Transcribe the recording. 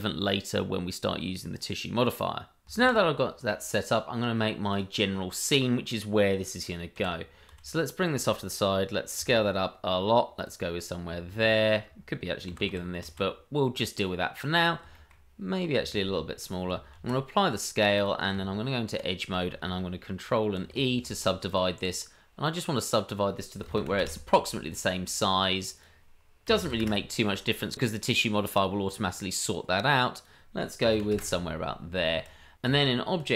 later when we start using the tissue modifier. So now that I've got that set up, I'm going to make my general scene, which is where this is going to go. So let's bring this off to the side. Let's scale that up a lot. Let's go with somewhere there. It could be actually bigger than this, but we'll just deal with that for now. Maybe actually a little bit smaller. I'm going to apply the scale, and then I'm going to go into edge mode, and I'm going to Control and E to subdivide this. And I just want to subdivide this to the point where it's approximately the same size. Doesn't really make too much difference because the tissue modifier will automatically sort that out. Let's go with somewhere about there. And then in Object